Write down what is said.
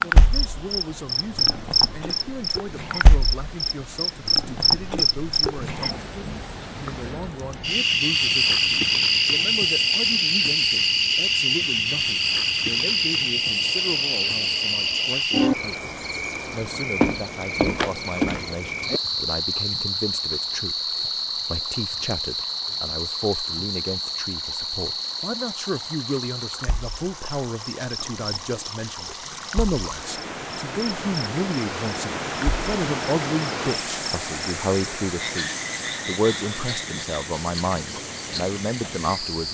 But if this role is amusing you, and if you enjoy the pleasure of laughing to yourself at the stupidity of those you are attempting to, in the long run, it loses its appeal. Remember that I didn't need anything, absolutely nothing, and they gave me a considerable allowance for my trifling pleasure. No sooner did that idea cross my imagination than I became convinced of its truth. My teeth chattered, and I was forced to lean against the tree for support. I'm not sure if you really understand the full power of the attitude I've just mentioned. Nonetheless, to go humiliate oneself with front of an ugly bitch. As we hurried through the street, the words impressed themselves on my mind, and I remembered them afterwards